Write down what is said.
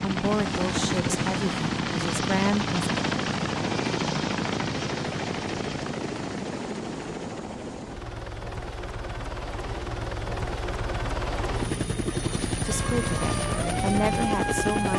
On board both ships everything was as grand as ever. To school together, I never had so much